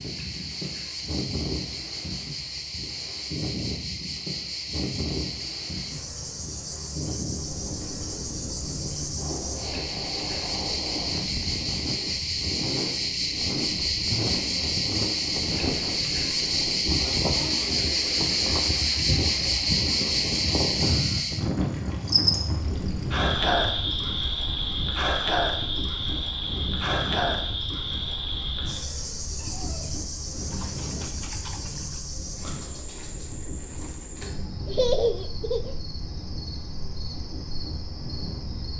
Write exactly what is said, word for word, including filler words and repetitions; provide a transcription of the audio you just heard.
Hehehe